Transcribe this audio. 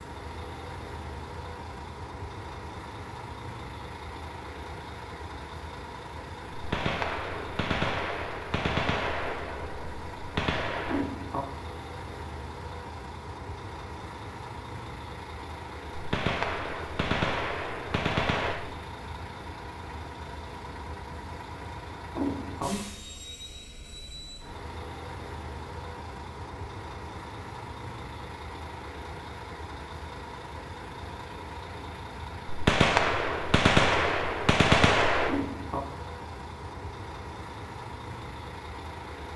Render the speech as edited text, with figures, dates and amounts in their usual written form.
(no speech)